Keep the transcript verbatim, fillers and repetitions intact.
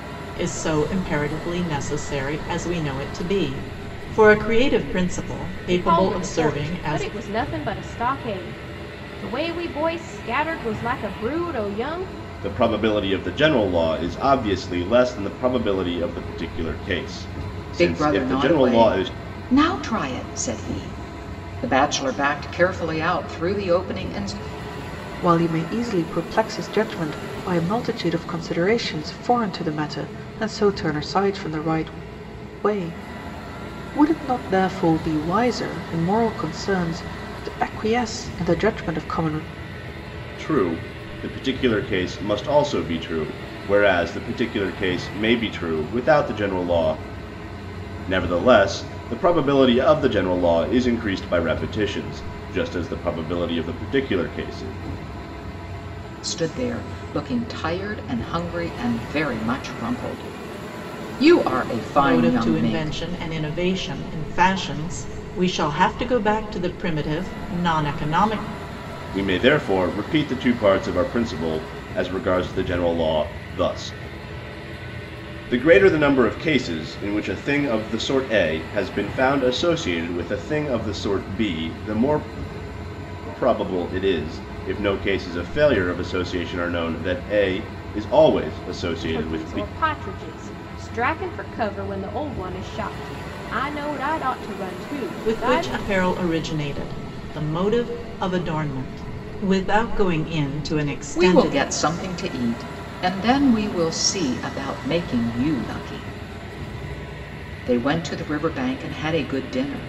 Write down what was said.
is so imperatively necessary as we know it to be. For a creative principle, capable of serving as... But it was nothing but a stockade. The way we boys scattered was like a brood o' young. The probability of the general law is obviously less than the probability of the particular case. Big Brother if the general away. law is... Now try it, said he. The bachelor backed carefully out through the opening and... While you may easily perplex his judgment by a multitude of considerations foreign to the matter, and so turn aside from the right way, would it not therefore be wiser in moral concerns to acquiesce in the judgment of common... True. The particular case must also be true, whereas the particular case may be true without the general law. Nevertheless, the probability of the general law is increased by repetitions, just as the probability of the particular case stood there, looking tired and hungry and very much rumpled. You are a fine young to invention and innovation in fashions, we shall have to go back to the primitive, non-economic. We may therefore repeat the two parts of our principle as regards to the general law thus. The greater the number of cases in which a thing of the sort A has been found associated with a thing of the sort B, the more probable it is, if no cases of failure of association are known, that A is always associated with B. Or partridges, striking for cover when the old one is shot. I knowed I'd ought to run too. With which apparel originated, the motive of adornment. Without going into an extended... We will get something to eat, and then we will see about making you lucky. They went to the river bank and had a good dinner.